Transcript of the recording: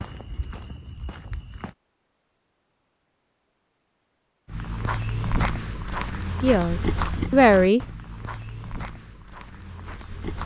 Yes, very.